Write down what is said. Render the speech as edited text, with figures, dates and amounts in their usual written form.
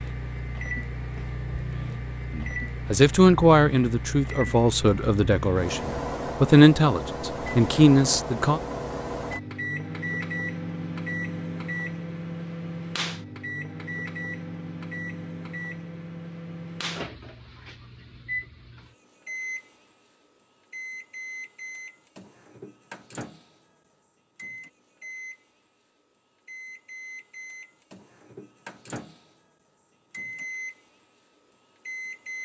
as if to inquire into the truth or falsehood of the declaration, with an intelligence and keenness that caught.